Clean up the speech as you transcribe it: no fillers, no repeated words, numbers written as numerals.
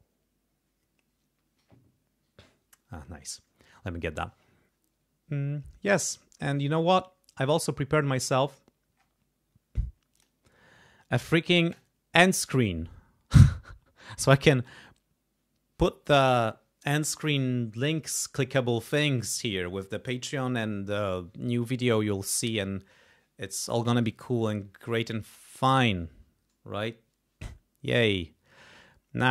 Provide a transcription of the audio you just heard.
Ah, nice. Let me get that. Yes, and you know what? I've also prepared myself a freaking end screen. So I can put the end screen links, clickable things here with the Patreon and the new video you'll see, and it's all gonna be cool and great and fine, right? Yay.